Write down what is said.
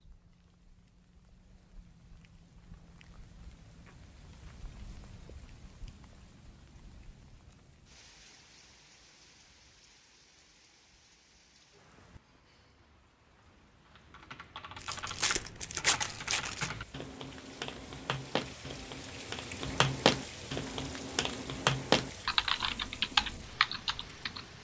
(no speech)